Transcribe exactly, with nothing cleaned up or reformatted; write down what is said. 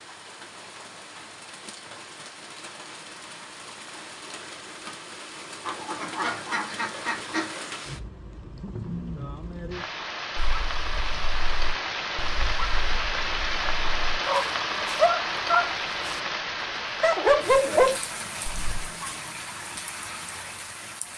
(no speech)